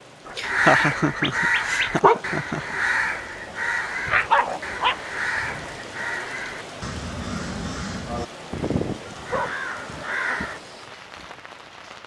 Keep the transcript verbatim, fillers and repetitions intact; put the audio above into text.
(no speech)